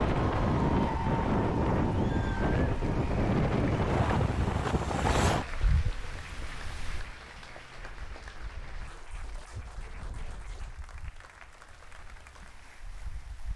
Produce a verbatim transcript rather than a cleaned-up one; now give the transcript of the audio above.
(no speech)